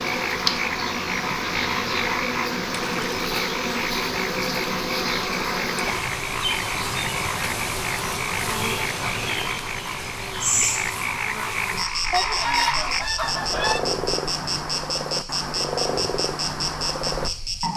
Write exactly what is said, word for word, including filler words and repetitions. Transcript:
(no speech)